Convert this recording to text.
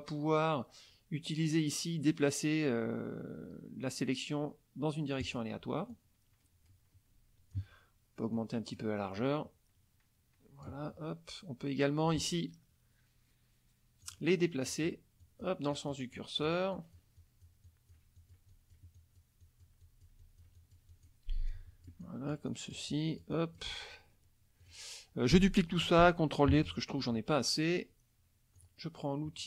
pouvoir utiliser ici, déplacer la sélection dans une direction aléatoire. On peut augmenter un petit peu la largeur. Voilà, hop. On peut également ici les déplacer, hop, dans le sens du curseur. Voilà, comme ceci, hop. Je duplique tout ça, CTRL D, parce que je trouve que j'en ai pas assez. Je prends l'outil